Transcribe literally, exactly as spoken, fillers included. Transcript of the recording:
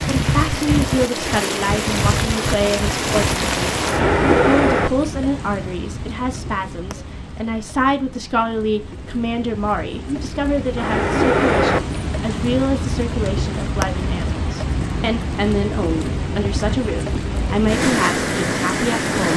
It's fascinating to feel the static life and watching the play of his fortunes. Going to pulse in his arteries, it has spasms, and I side with the scholarly Commander Maury, who discovered that it has a circulation as real as the circulation of blood in animals. And, and then, oh, under such a roof, I might perhaps be happy at home